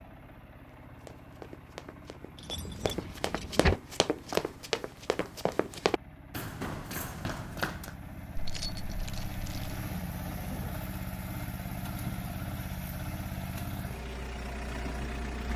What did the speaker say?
(no speech)